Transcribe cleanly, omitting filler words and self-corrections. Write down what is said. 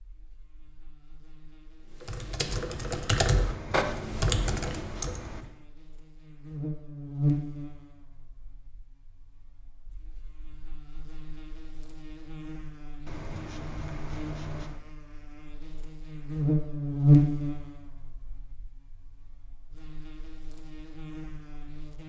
(no speech)